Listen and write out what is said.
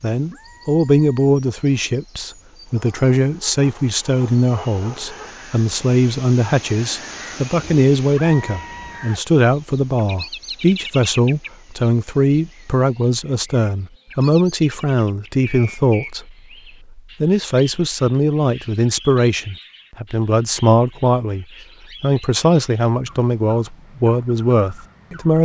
Then, all being aboard the 3 ships, with the treasure safely stowed in their holds, and the slaves under hatches, the buccaneers weighed anchor, and stood out for the bar, each vessel towing 3 piraguas astern. A moment he frowned, deep in thought. Then his face was suddenly alight with inspiration. Captain Blood smiled quietly, knowing precisely how much Don Miguel's word was worth.